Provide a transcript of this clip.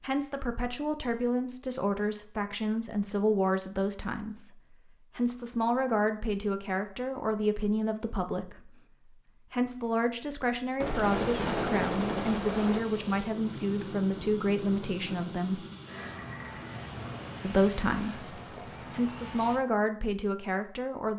hence the perpetual turbulence, disorders, factions, and civil wars of those times, hence the small regard paid to a character or the opinion of the public, hence the large discretionary prerogatives of the crown, and the danger which might have ensued from the too great limitation of them. Of those times, hence the small regard paid to a character or